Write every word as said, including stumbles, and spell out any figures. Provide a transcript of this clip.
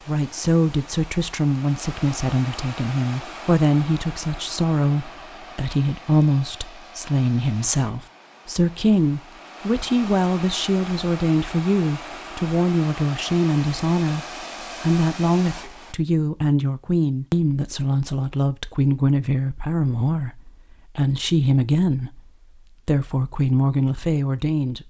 Right so did Sir Tristram when sickness had undertaken him, for then he took such sorrow that he had almost slain himself. Sir King, wit ye well this shield was ordained for you, to warn you of your shame and dishonour, and that longeth to you and your queen. Deem that Sir Launcelot loved Queen Guinevere paramour, and she him again. Therefore Queen Morgan le Fay ordained